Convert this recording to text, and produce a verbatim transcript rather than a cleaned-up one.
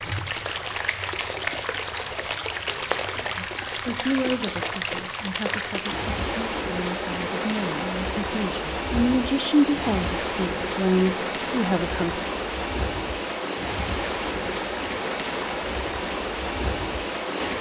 If you over the city and have a satisfaction of seeing signs of mourning and confusion, and the magician beheld it, he exclaimed, "You have a comfort."